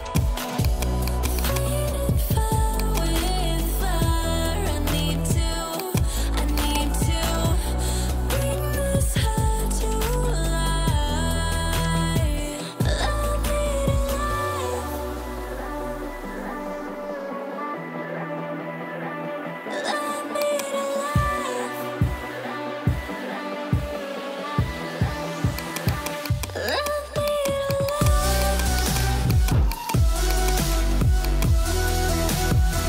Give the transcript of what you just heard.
(no speech)